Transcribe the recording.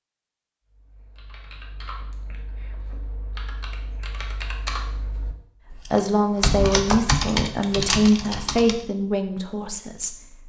As long as they were useful and retained their faith in winged horses,